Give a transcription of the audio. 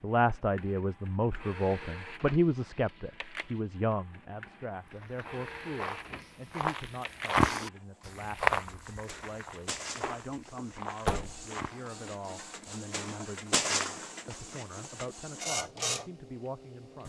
The last idea was the most revolting, but he was a skeptic. He was young, abstract, and therefore cruel, and so he could not help believing that the last one was the most likely. If I don't come tomorrow, you'll hear of it all, and then remember these words. At the corner, about 10 o'clock, he seemed to be walking in front.